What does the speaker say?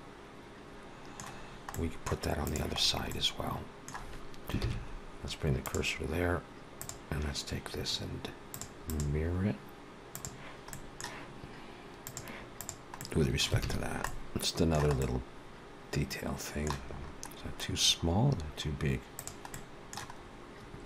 We can put that on the other side as well. Let's bring the cursor there, and let's take this and mirror it with respect to that. Just another little detail thing. Is that too small? Is that too big?